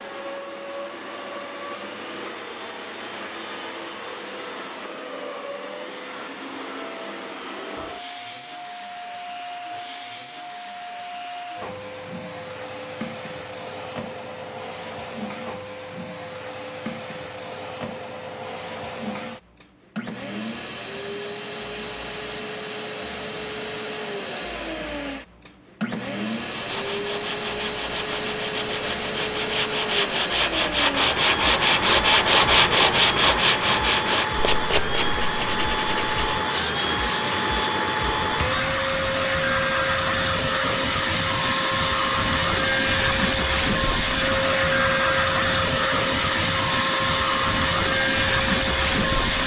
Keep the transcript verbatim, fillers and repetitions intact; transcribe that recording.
(no speech)